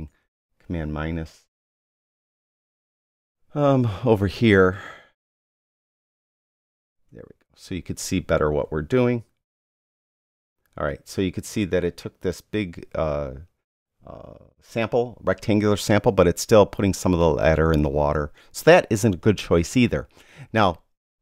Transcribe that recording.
Command minus. Over here. There we go. So you could see better what we're doing. All right, so you could see that it took this big sample, rectangular sample, but it's still putting some of the ladder in the water. So that isn't a good choice either. Now,